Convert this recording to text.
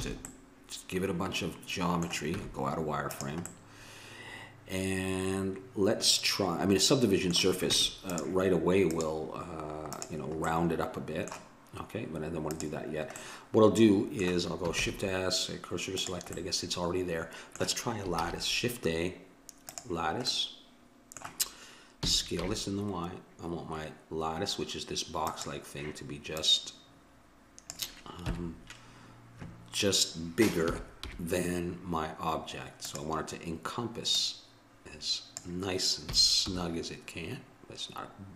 to just give it a bunch of geometry, go out of wireframe. And let's try, I mean, a subdivision surface right away will, you know, round it up a bit. Okay, but I don't want to do that yet. What I'll do is I'll go Shift S, cursor selected, I guess it's already there. Let's try a lattice, Shift A, lattice. Scale this in the Y. I want my lattice, which is this box-like thing, to be just bigger than my object. So I want it to encompass as nice and snug as it can. It's not